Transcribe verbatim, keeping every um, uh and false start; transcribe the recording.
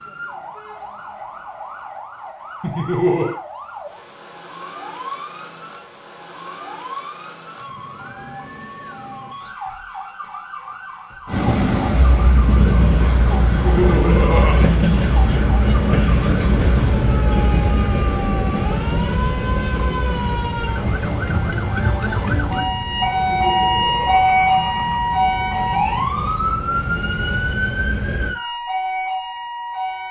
(no speech)